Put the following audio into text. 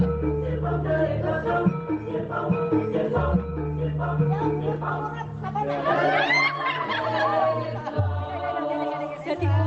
(no speech)